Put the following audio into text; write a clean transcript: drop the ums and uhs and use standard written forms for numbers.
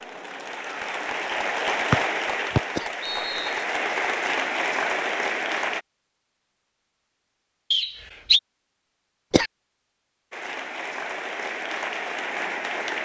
(no speech)